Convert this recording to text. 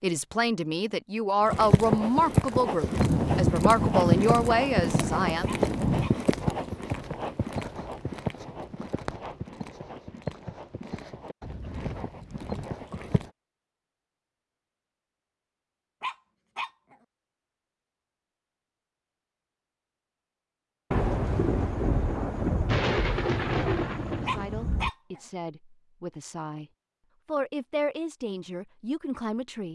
It is plain to me that you are a remarkable group. As remarkable in your way as I am. It said, with a sigh. For if there is danger, you can climb a tree.